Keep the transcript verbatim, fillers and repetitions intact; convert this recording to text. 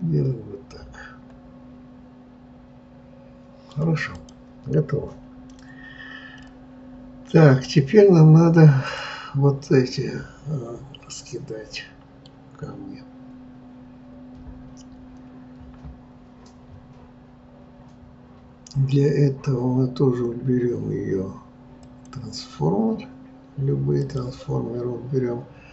Делаем вот так. Хорошо. Готово. Так, теперь нам надо вот эти а, раскидать камни. Для этого мы тоже уберем ее трансформер. Любые трансформеры уберем.